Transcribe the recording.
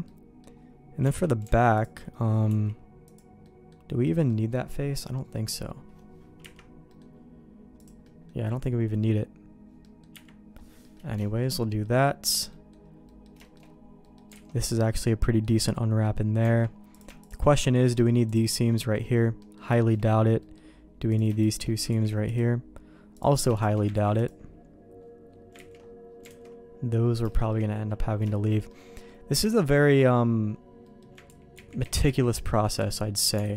And then for the back, do we even need that face? I don't think so. Yeah, I don't think we even need it. Anyways, we'll do that. This is actually a pretty decent unwrap in there. The question is, do we need these seams right here? Highly doubt it. Do we need these two seams right here? Also highly doubt it. Those we're probably going to end up having to leave. This is a very meticulous process, I'd say.